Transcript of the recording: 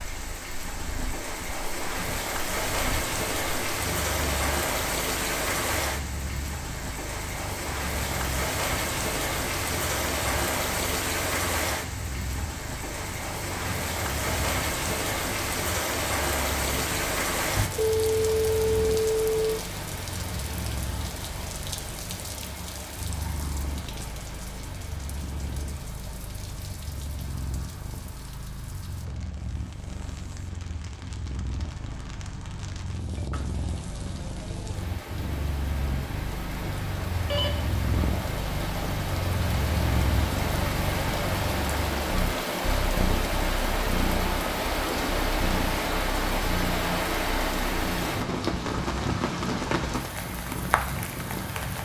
(no speech)